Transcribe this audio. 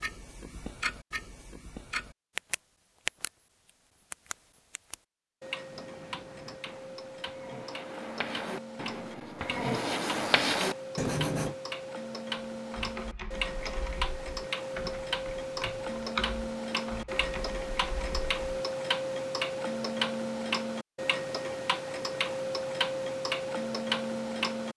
(no speech)